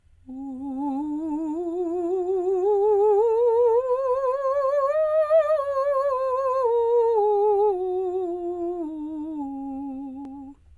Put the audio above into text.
(no speech)